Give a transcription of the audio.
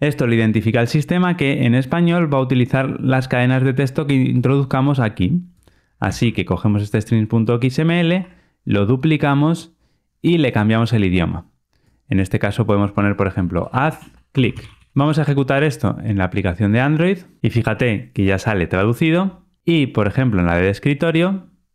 Esto le identifica al sistema que en español va a utilizar las cadenas de texto que introduzcamos aquí. Así que cogemos este strings.xml, lo duplicamos y le cambiamos el idioma. En este caso podemos poner, por ejemplo, haz clic. Vamos a ejecutar esto en la aplicación de Android y fíjate que ya sale traducido. Y, por ejemplo, en la de escritorio,